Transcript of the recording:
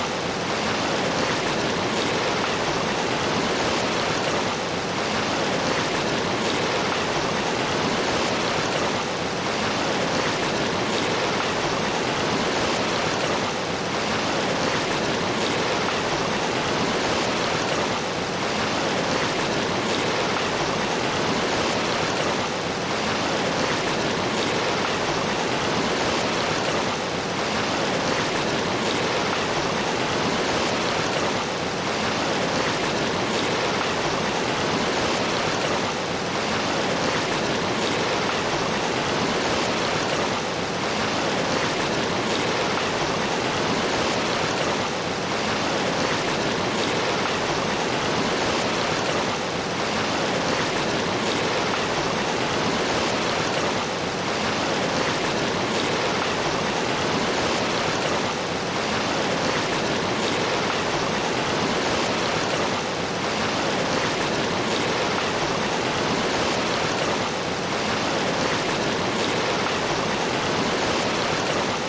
(no speech)